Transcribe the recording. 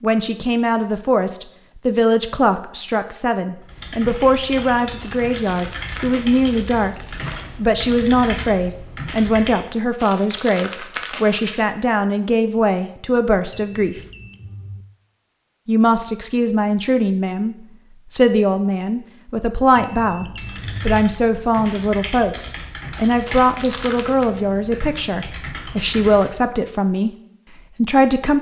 When she came out of the forest, the village clock struck 7, and before she arrived at the graveyard, it was nearly dark. But she was not afraid, and went up to her father's grave, where she sat down and gave way to a burst of grief. "You must excuse my intruding, ma'am," said the old man, with a polite bow, "but I'm so fond of little folks, and I've brought this little girl of yours a picture, if she will accept it from me," and tried to comfort